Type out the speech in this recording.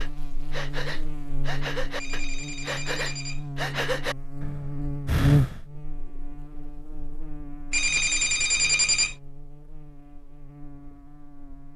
(no speech)